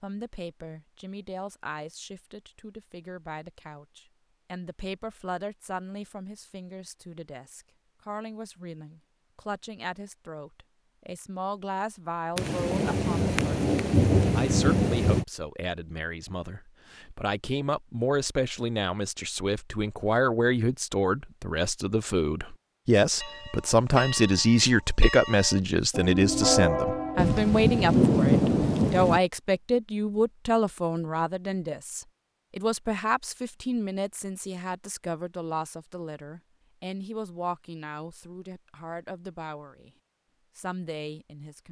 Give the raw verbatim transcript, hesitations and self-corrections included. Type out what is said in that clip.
From the paper, Jimmie Dale's eyes shifted to the figure by the couch, and the paper fluttered suddenly from his fingers to the desk. Carling was reeling, clutching at his throat. A small glass vial rolled upon the floor. "I certainly hope so," added Mary's mother. "But I came up more especially now, Mister Swift, to inquire where you had stored the rest of the food." "Yes, but sometimes it is easier to pick up messages than it is to send them." "I've been waiting up for it, though I expected you would telephone rather than this." It was perhaps fifteen minutes since he had discovered the loss of the letter, and he was walking now through the heart of the Bowery. Some day, in his